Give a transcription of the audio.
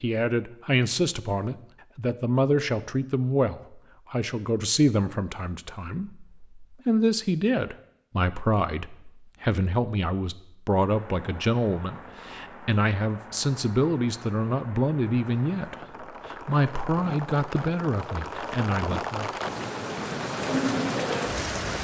He added, "I insist upon it that the mother shall treat them well. I shall go to see them from time to time." And this he did. My pride, heaven help me, I was brought up like a gentleman, and I have sensibilities that are not blunted even yet. My pride got the better of me, and I let them.